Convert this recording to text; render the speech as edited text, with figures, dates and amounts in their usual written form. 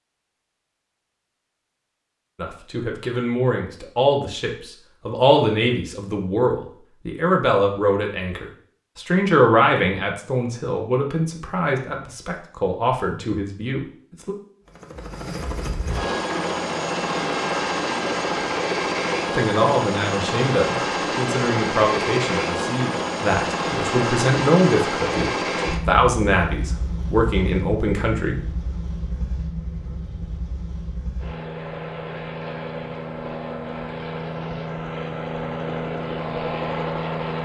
enough to have given moorings to all the ships of all the navies of the world, the Arabella rode at anchor. A stranger arriving at Stones Hill would have been surprised at the spectacle offered to his view. Nothing at all than I am ashamed of, considering the provocation of the sea, that which would present no difficulty to 1,000 navvies working in open country.